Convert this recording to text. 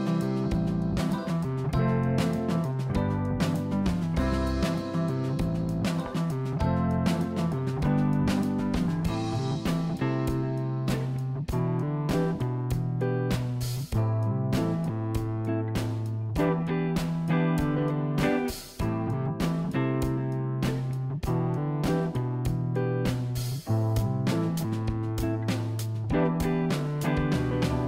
(no speech)